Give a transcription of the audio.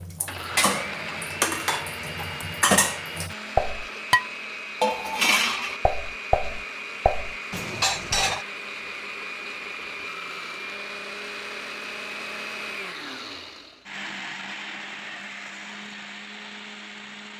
(no speech)